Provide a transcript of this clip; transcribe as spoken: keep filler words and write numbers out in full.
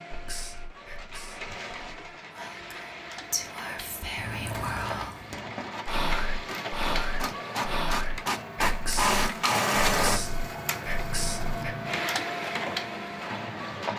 X, X. Welcome to our fairy world. R, R, R, X, X, X.